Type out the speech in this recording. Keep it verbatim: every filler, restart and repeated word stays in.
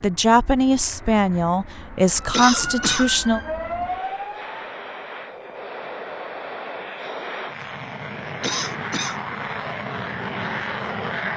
The Japanese Spaniel is constitutional.